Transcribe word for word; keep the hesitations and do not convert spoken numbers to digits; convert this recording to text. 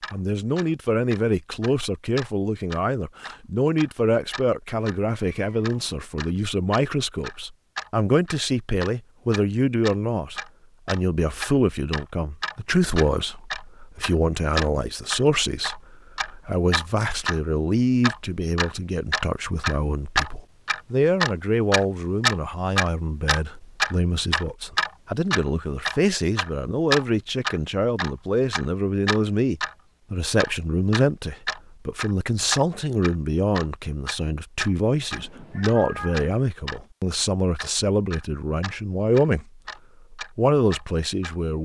And there's no need for any very close or careful looking either. No need for expert calligraphic evidence or for the use of microscopes. I'm going to see Paley, whether you do or not, and you'll be a fool if you don't come. The truth was, if you want to analyse the sources, I was vastly relieved to be able to get in touch with my own people. There, in a grey-walled room in a high iron bed, lay Missus Watson. I didn't get a look at their faces, but I know every chick and child in the place, and everybody knows me. The reception room was empty, but from the consulting room beyond came the sound of two voices, not very amicable. The summer at a celebrated ranch in Wyoming. One of those places where